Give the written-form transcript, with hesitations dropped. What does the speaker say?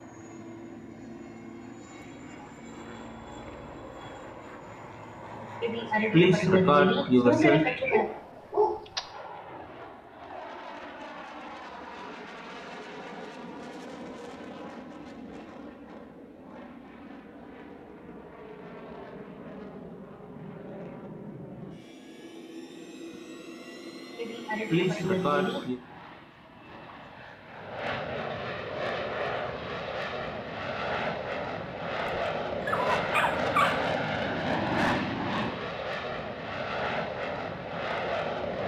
Please record yourself. Please record.